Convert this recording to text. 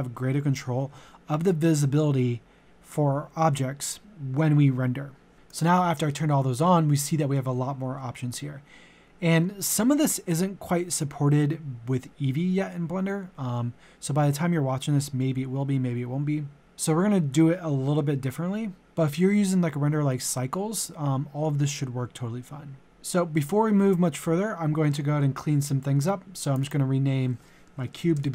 have greater control of the visibility for objects when we render. So now after I turned all those on, we see that we have a lot more options here. And some of this isn't quite supported with Eevee yet in Blender. So by the time you're watching this, maybe it will be, maybe it won't be. So we're gonna do it a little bit differently. But if you're using like a render like Cycles, all of this should work totally fine. So before we move much further, I'm going to go ahead and clean some things up. So I'm just gonna rename my cube to